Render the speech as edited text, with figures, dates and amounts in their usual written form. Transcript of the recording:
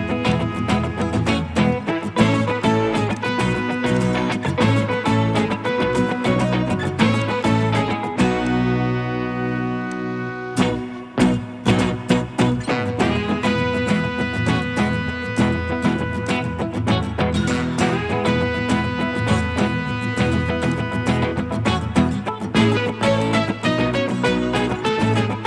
(no speech)